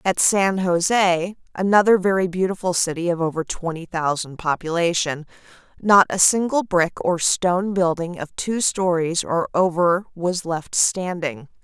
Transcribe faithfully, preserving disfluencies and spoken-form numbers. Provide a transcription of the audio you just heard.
At San Jose, another very beautiful city of over twenty thousand population, not a single brick or stone building of two stories or over was left standing.